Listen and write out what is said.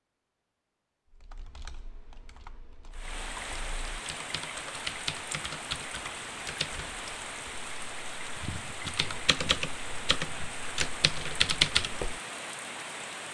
(no speech)